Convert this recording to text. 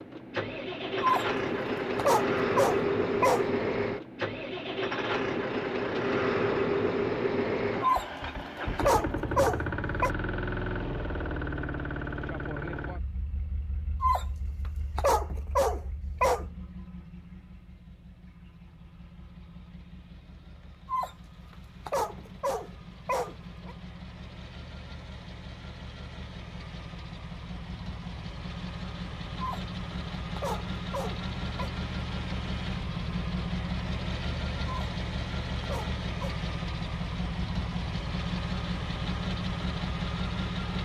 (no speech)